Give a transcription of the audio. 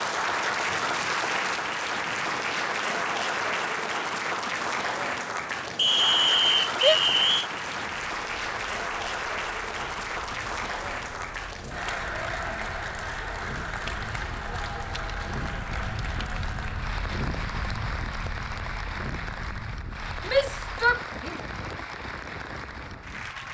Mr. Pink.